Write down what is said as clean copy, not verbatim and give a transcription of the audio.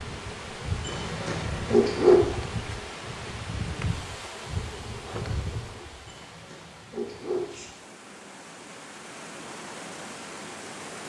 (no speech)